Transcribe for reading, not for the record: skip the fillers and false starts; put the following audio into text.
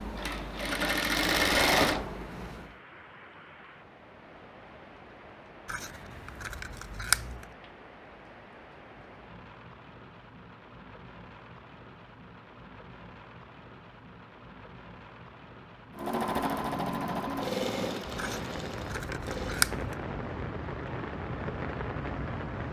(no speech)